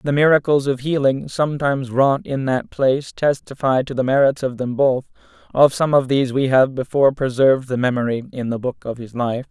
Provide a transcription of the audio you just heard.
The miracles of healing sometimes wrought in that place testify to the merits of them both. Of some of these we have before preserved the memory in the book of his life.